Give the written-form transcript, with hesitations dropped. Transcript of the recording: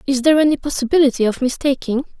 Is there any possibility of mistaking?